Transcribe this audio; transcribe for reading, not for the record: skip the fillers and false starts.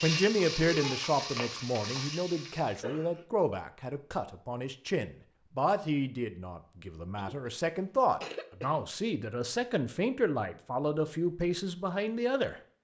When Jimmy appeared in the shop the next morning, he noted casually that Grobak had a cut upon his chin. But he did not give the matter a second thought. Now see that a second fainter light followed a few paces behind the other.